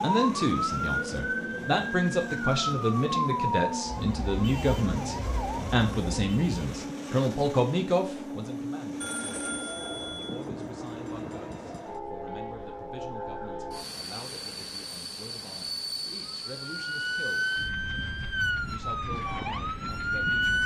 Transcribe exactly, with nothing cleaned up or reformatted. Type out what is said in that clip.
And then two, said the officer. That brings up the question of admitting the cadets into the new government. And for the same reasons. Colonel Polkovnikov was in command of the the orders were signed by both, for a member of the provisional government allowed at liberty on his word of honor. Each revolution is killed. We shall kill five counter-revolutionists.